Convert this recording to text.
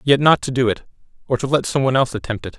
yet not to do it, or to let someone else attempt it.